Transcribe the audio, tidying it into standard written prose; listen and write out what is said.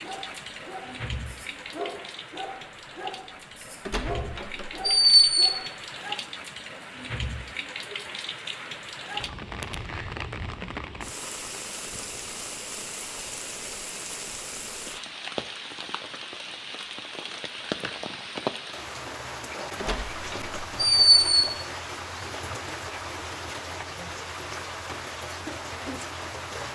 (no speech)